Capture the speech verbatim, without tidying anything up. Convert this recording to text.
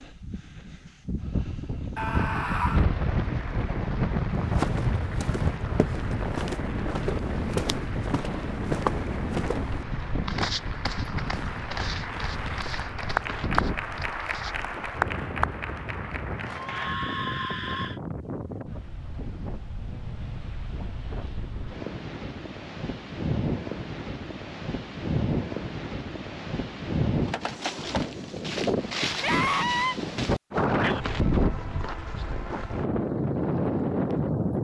(no speech)